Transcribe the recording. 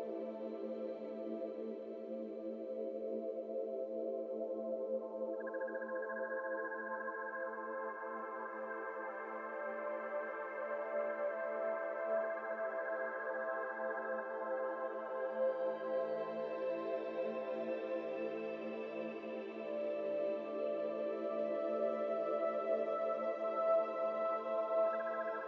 (no speech)